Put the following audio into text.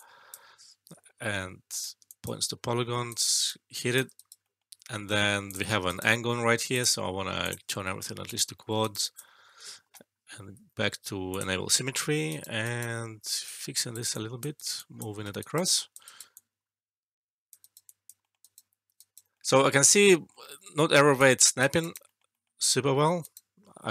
and points to polygons, hit it, and then we have an angle right here, so I want to turn everything at least to quads, and back to enable symmetry, and fixing this a little bit, moving it across. So I can see not every way it's snapping super well.